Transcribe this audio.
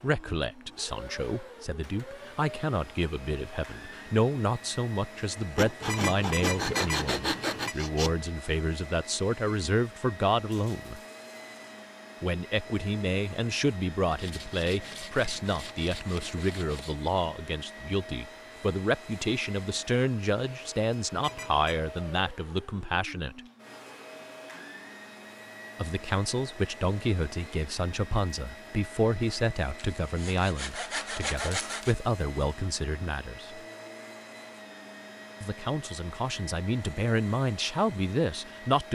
"Recollect, Sancho," said the Duke, "I cannot give a bit of heaven, no, not so much as the breadth of my nail to anyone. Rewards and favors of that sort are reserved for God alone. When equity may and should be brought into play, press not the utmost rigor of the law against the guilty, for the reputation of the stern judge stands not higher than that of the compassionate." Of the counsels which Don Quixote gave Sancho Panza before he set out to govern the island, together with other well-considered matters. "The counsels and cautions I mean to bear in mind shall be this, not to